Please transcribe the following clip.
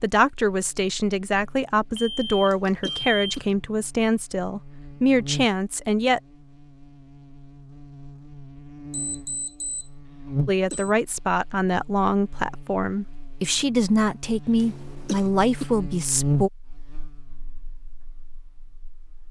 The doctor was stationed exactly opposite the door when her carriage came to a standstill. Mere chance, and yet at the right spot on that long platform. If she does not take me, my life will be spoiled.